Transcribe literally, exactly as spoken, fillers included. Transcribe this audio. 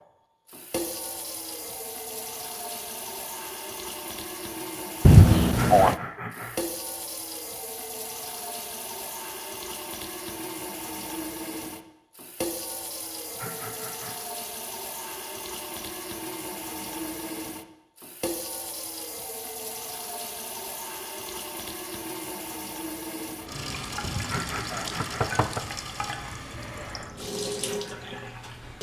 four,